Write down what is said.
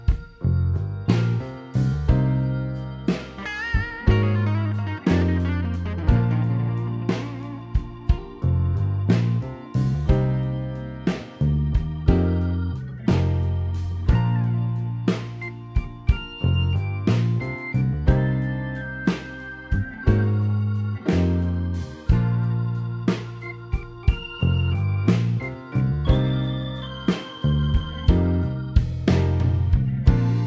(no speech)